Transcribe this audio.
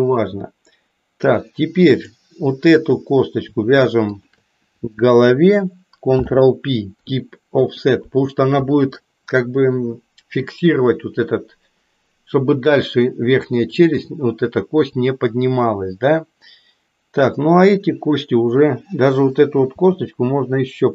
важно. Так, теперь вот эту косточку вяжем к голове. Ctrl-P, Keep Offset, потому что она будет как бы фиксировать вот этот, чтобы дальше верхняя челюсть, вот эта кость не поднималась, да. Так, ну а эти кости уже, даже вот эту вот косточку можно еще